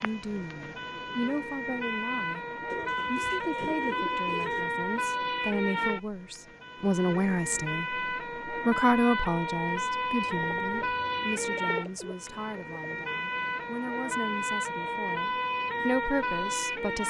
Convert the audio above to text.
You do know. You know far better than I. You simply played with Victor in my presence, that I may feel worse. Wasn't aware I stayed. Ricardo apologized, good-humoredly. Mr. Jones was tired of lying down, when there was no necessity for it. No purpose but to